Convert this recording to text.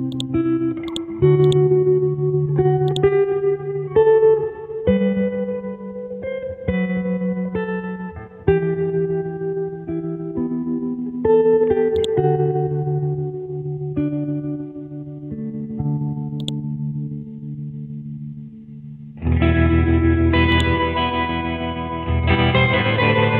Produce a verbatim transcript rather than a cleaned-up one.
(no speech)